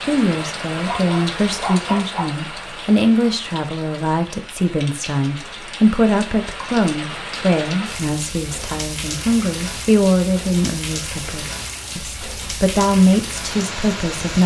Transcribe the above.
2 years ago, during the first week in June, an English traveller arrived at Siebenstein and put up at the Krone, where, as he was tired and hungry, he ordered an early supper. But thou madest his purpose of